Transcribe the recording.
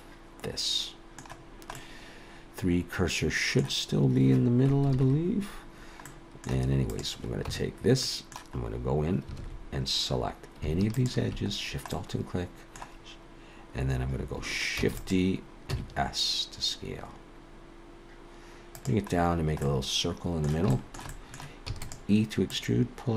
this. 3 cursor should still be in the middle, I believe. And anyways, we're going to take this. I'm going to go in and select any of these edges, Shift Alt and click, and then I'm going to go Shift D and S to scale. Bring it down and make a little circle in the middle. E to extrude, pull